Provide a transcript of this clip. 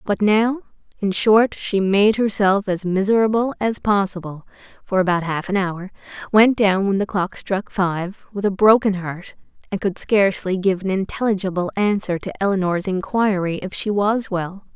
But now, in short, she made herself as miserable as possible for about half an hour, went down when the clock struck 5 with a broken heart, and could scarcely give an intelligible answer to Eleanor's inquiry if she was well.